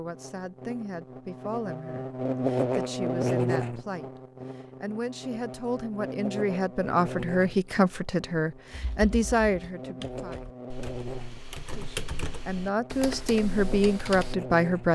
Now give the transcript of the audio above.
what sad thing had befallen her, that she was in that plight. And when she had told him what injury had been offered her, he comforted her, and desired her to be quiet, and not to esteem her being corrupted by her brother.